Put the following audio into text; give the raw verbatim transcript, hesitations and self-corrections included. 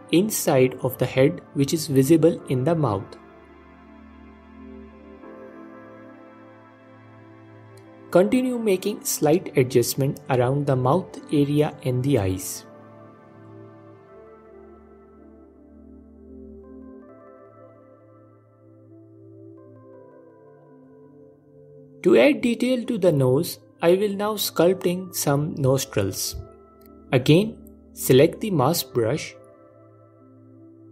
inside of the head which is visible in the mouth. Continue making slight adjustment around the mouth area and the eyes. To add detail to the nose, I will now sculpting some nostrils. Again, select the mask brush